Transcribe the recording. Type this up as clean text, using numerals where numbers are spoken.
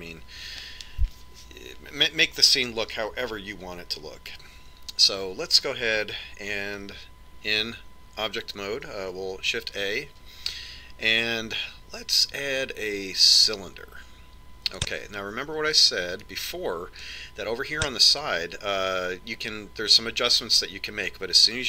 mean, make the scene look however you want it to look. So let's go ahead and in object mode, we'll shift A, and let's add a cylinder. Okay, now remember what I said before, that over here on the side, there's some adjustments that you can make, but as soon as